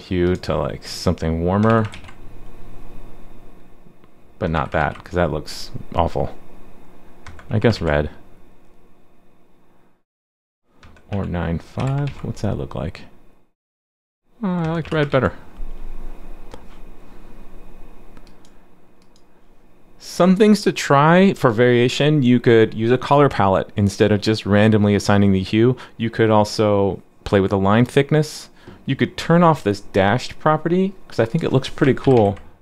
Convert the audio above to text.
hue to like something warmer, but not that, because that looks awful. I guess red. Or 9.5. What's that look like? Oh, I liked red better. Some things to try for variation, you could use a color palette instead of just randomly assigning the hue. You could also play with the line thickness. You could turn off this dashed property, because I think it looks pretty cool